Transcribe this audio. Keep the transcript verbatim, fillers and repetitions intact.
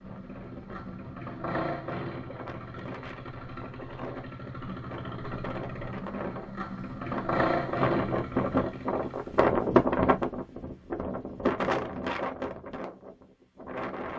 (no speech)